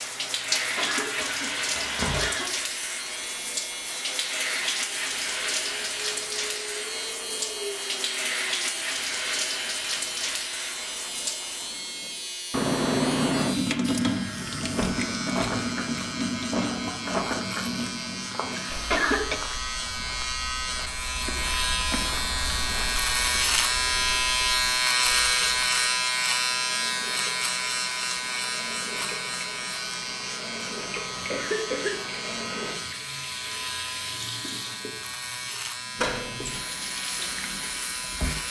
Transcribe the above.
(no speech)